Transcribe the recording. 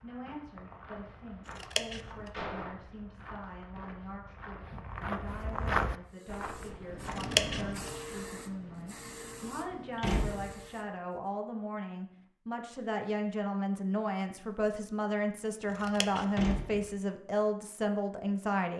No answer, but a faint, cold breath of air seemed to sigh along the arched roof and die away as the dark figure crossed the third streak of moonlight. Maud and Johnny were like a shadow all the morning, much to that young gentleman's annoyance, for both his mother and sister hung about him with faces of ill-dissembled anxiety.